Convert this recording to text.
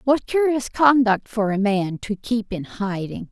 What curious conduct for a man to keep in hiding!